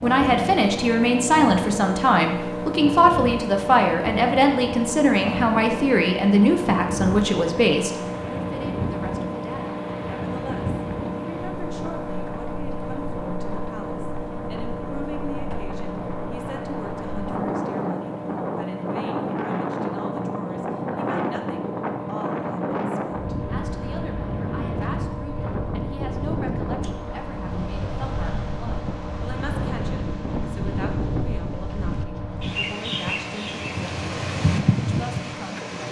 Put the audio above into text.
When I had finished, he remained silent for some time, looking thoughtfully into the fire and evidently considering how my theory and the new facts on which it was based fit in with the rest of the data. Nevertheless, he remembered shortly what he had come for to the palace, and improving the occasion, he set to work to hunt for his dear money. But in vain he rummaged in all the drawers. He found nothing. All had been spent. As to the other matter, I have asked Reuben, and he has no recollection of ever having made a thumb mark of blood. Well, I must catch him. So without the preamble of knocking, the boy dashed into the